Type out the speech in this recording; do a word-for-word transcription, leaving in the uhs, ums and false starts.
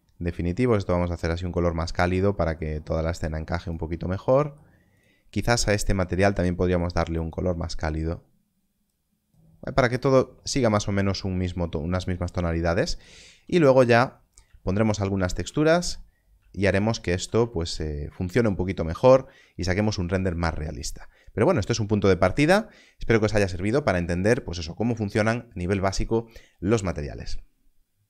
definitivo. Esto vamos a hacer así un color más cálido para que toda la escena encaje un poquito mejor. Quizás a este material también podríamos darle un color más cálido, para que todo siga más o menos un mismo unas mismas tonalidades. Y luego ya pondremos algunas texturas y haremos que esto pues eh, funcione un poquito mejor y saquemos un render más realista. Pero bueno, esto es un punto de partida. Espero que os haya servido para entender pues eso, cómo funcionan a nivel básico los materiales.